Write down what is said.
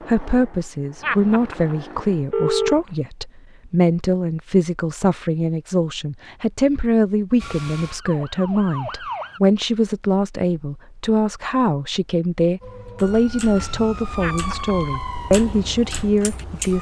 Her purposes were not very clear or strong yet. Mental and physical suffering and exhaustion had temporarily weakened and obscured her mind. When she was at last able to ask how she came there, the lady nurse told the following story. Then he should hear of the